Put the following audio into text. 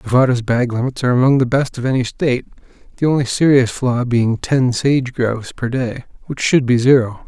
Nevada's bag limits are among the best of any state, the only serious flaw being 10 sage grouse per day, which should be 0.